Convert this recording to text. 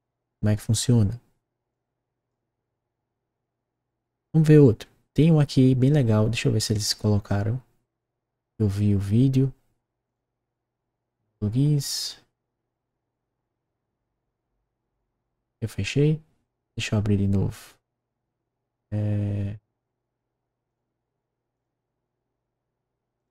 Como é que funciona? Vamos ver outro. Tem um aqui bem legal. Deixa eu ver se eles colocaram. Eu vi o vídeo. Logins. Eu fechei. Deixa eu abrir de novo.